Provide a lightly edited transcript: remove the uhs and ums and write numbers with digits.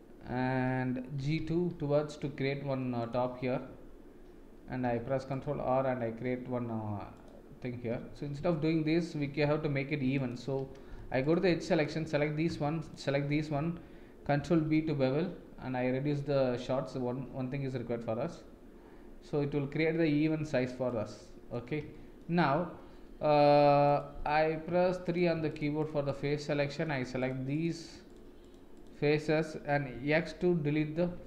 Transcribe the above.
and G2 to create one top here, and I press Ctrl R and I create one thing here. So instead of doing this, we have to make it even. So I go to the edge selection, select this one, Ctrl B to bevel, and I reduce the shots. One thing is required for us, so it will create the even size for us. Okay, now I press 3 on the keyboard for the face selection. I select these faces and X to delete the